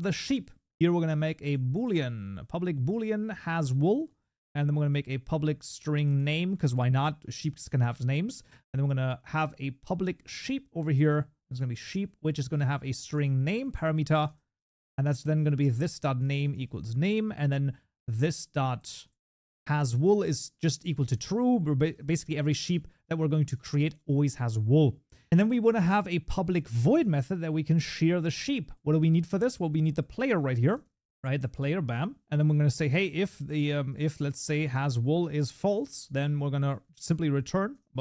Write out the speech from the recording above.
the sheep. Here we're going to make a boolean. Public boolean has wool. And then we're going to make a public string name, because why not? Sheeps can have names. And then we're going to have a public sheep over here. It's going to be sheep, which is going to have a string name parameter. And that's then going to be this.name equals name. And then this dot has wool is just equal to true. Basically, every sheep that we're going to create always has wool. And then we want to have a public void method that we can share the sheep. What do we need for this? Well, we need the player right here. Right, the player, bam. And then we're going to say, hey, if let's say has wool is false, then we're going to simply return